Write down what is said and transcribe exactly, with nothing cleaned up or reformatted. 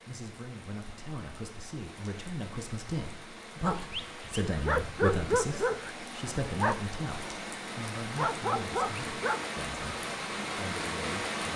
Missus Brady went up to town on Christmas Eve and returned on Christmas Day. "Pop," said Diana with emphasis. She spent the night in town.